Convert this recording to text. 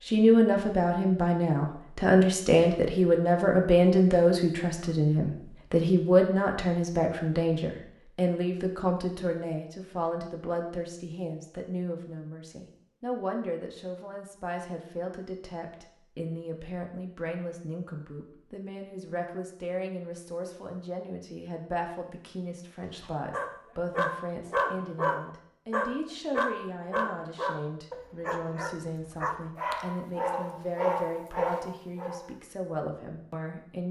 She knew enough about him by now to understand that he would never abandon those who trusted in him, that he would not turn his back from danger and leave the Comte de Tournay to fall into the bloodthirsty hands that knew of no mercy. No wonder that Chauvelin's spies had failed to detect, in the apparently brainless nincompoop, the man whose reckless daring and resourceful ingenuity had baffled the keenest French spies, both in France and in England. "Indeed, Chauvery, I am not ashamed," rejoined Suzanne softly, "and it makes me very, very proud to hear you speak so well of him. Or, in